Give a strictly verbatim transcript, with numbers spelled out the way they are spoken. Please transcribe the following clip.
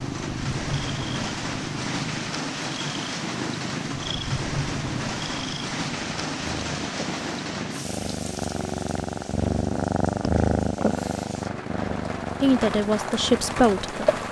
I think that it was the ship's boat, but